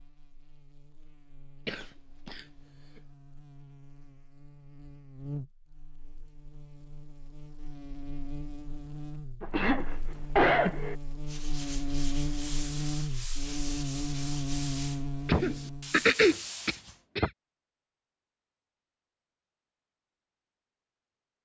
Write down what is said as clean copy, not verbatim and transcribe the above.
(no speech)